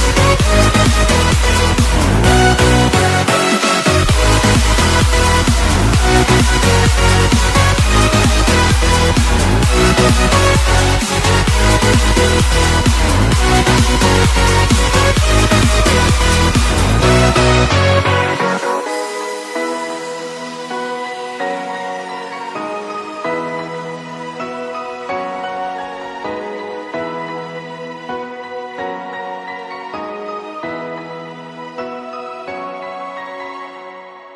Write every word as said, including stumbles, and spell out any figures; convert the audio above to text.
(no speech)